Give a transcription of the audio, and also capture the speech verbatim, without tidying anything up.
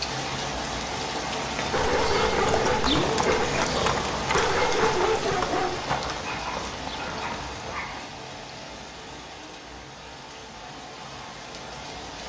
(no speech)